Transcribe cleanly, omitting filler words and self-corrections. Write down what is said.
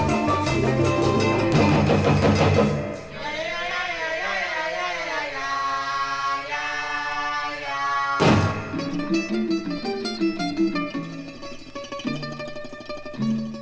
(no speech)